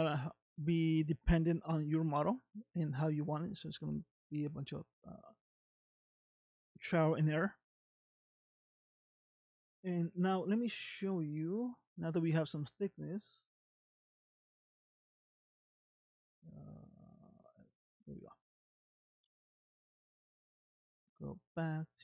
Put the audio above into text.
be dependent on your model and how you want it. So it's going to be a bunch of trial and error. And now let me show you, now that we have some thickness, there we go. Go back